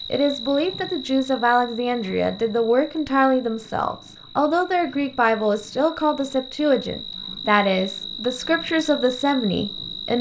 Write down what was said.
It is believed that the Jews of Alexandria did the work entirely themselves. Although their Greek Bible is still called the Septuagint, that is, the Scriptures of the 70,